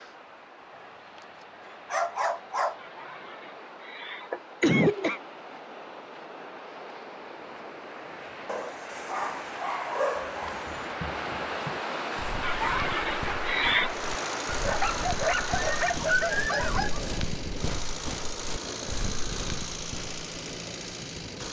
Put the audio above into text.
(no speech)